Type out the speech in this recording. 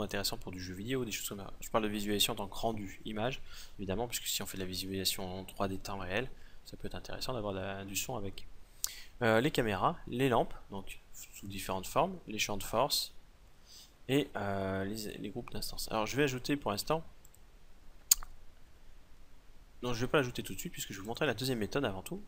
intéressant pour du jeu vidéo, des choses comme ça. Je parle de visualisation en tant que rendu image, évidemment, parce que si on fait de la visualisation en 3D temps réel, ça peut être intéressant d'avoir du son avec. Les caméras, les lampes, donc sous différentes formes, les champs de force et les groupes d'instances. Alors je vais ajouter pour l'instant, non je ne vais pas l'ajouter tout de suite puisque je vais vous montrer la deuxième méthode avant tout,